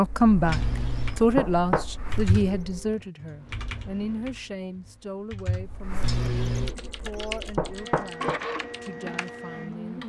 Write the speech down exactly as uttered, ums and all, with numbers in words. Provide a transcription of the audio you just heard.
come back, thought at last that he had deserted her, and in her shame stole away from her poor and ill clad to die finally in